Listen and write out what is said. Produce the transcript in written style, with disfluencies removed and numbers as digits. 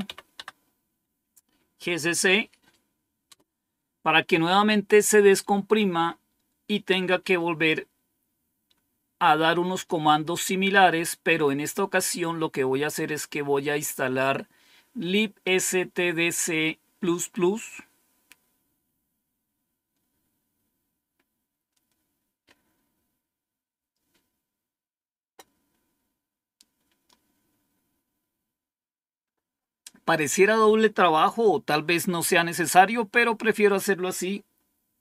GCC para que nuevamente se descomprima y tenga que volver a dar unos comandos similares, pero en esta ocasión lo que voy a hacer es que voy a instalar libstdc++. Pareciera doble trabajo o tal vez no sea necesario, pero prefiero hacerlo así